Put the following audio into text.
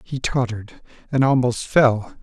He tottered and almost fell